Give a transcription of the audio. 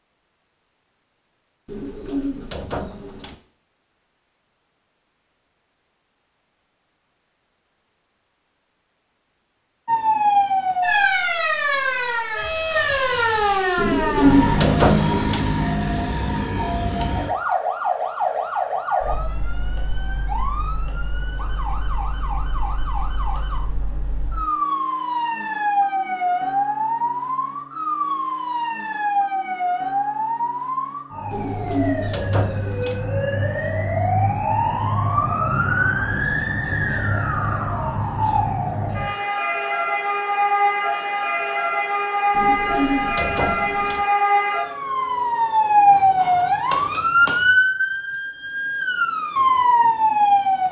(no speech)